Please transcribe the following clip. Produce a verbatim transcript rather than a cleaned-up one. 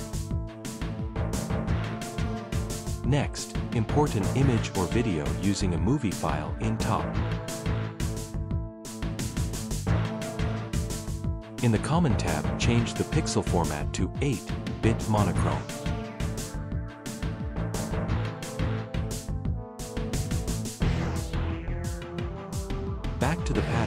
Next, import an image or video using a movie file in Top. In the Common tab, change the pixel format to eight bit monochrome. Back to the pattern.